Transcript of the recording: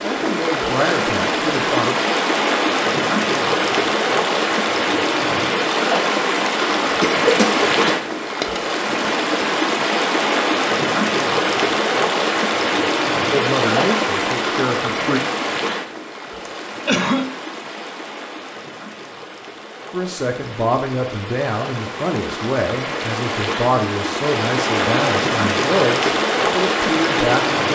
Welcome to Briarcatch City Park. Old Mother Nature takes care of her for a second, bobbing up and down in the funniest way, as if his body was so nicely balanced on his legs that it teetered back and forth